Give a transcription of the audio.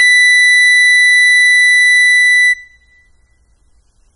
(no speech)